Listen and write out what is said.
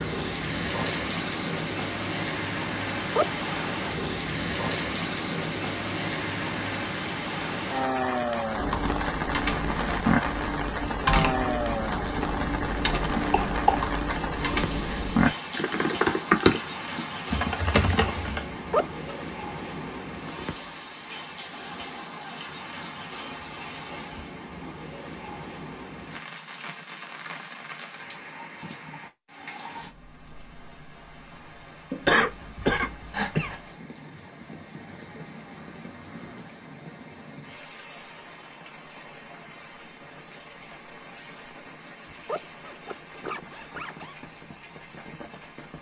(no speech)